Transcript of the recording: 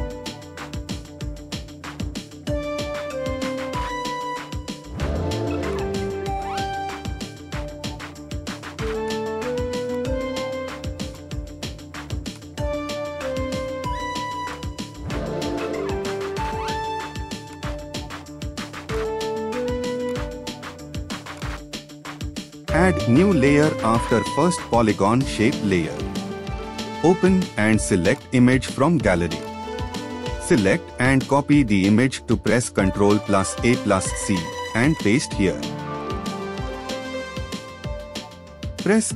Add new layer after first polygon shape layer. Open and select image from gallery. Select and copy the image to press Ctrl+A+C and paste here. Press